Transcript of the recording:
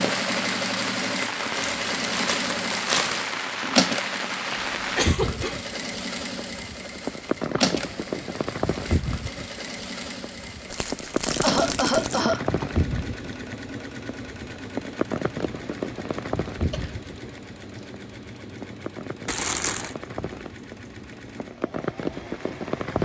(no speech)